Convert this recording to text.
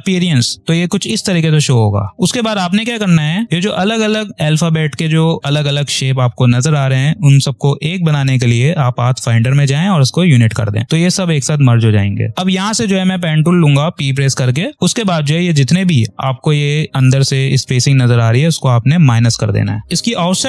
Appearance, तो ये कुछ इस तरीके से शो होगा। उसके बाद आपने क्या करना है, ये जो अलग अलग अल्फाबेट के जो अलग अलग शेप आपको नजर आ रहे हैं उन सबको एक बनाने के लिए आप पाथ फाइंडर में जाएं और उसको यूनिट कर दें, तो ये सब एक साथ मर्ज हो जाएंगे। अब यहाँ से जो है मैं पेन टूल लूंगा, P प्रेस करके, उसके बाद जो है ये जितने भी आपको ये अंदर से स्पेसिंग नजर आ रही है उसको आपने माइनस कर देना है। इसकी आउटसाइड